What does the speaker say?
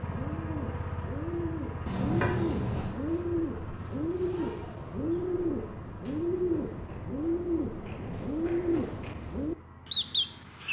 (no speech)